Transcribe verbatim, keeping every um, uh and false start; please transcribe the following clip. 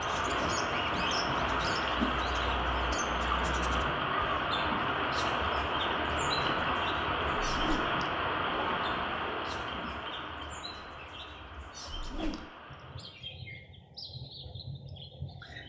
(no speech)